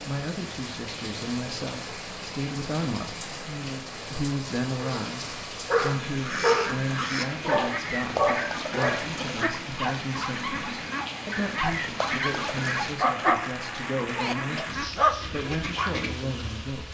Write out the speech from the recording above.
My other 2 sisters and myself stayed with Anwar, who was then alive, and who, when she afterwards died, like each of us 1,000 centuries, had not patience to wait till my sisters were dressed to go with our master, but went ashore alone in a boat.